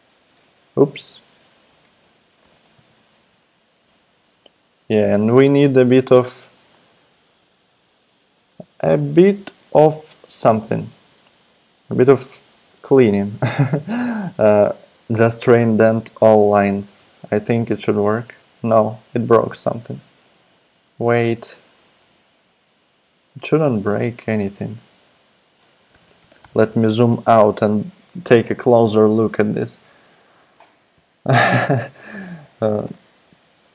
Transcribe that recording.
Oops. Yeah, and we need a bit of something, a bit of cleaning. Just try and indent all lines. I think it should work. No, it broke something. Wait. It shouldn't break anything. Let me zoom out and take a closer look at this.